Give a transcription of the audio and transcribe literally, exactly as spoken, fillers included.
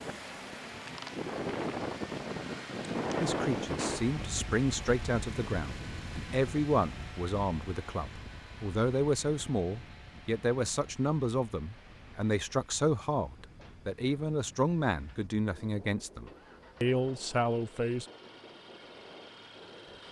These creatures seemed to spring straight out of the ground, and every one was armed with a club. Although they were so small, yet there were such numbers of them, and they struck so hard that even a strong man could do nothing against them. Pale, sallow face,